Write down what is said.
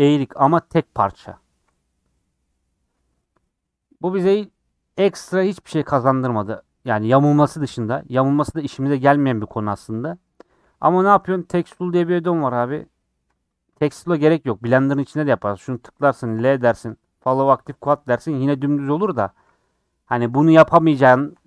eğrik ama tek parça. Bu bize ekstra hiçbir şey kazandırmadı. Yani yamulması dışında. Yamulması da işimize gelmeyen bir konu aslında. Ama ne yapıyorsun? Text Tool diye bir ödüm var abi. Text Tool'a gerek yok. Blender'ın içinde de yaparsın. Şunu tıklarsın, L dersin. Follow Active Quad dersin. Yine dümdüz olur da. Hani bunu yapamayacağın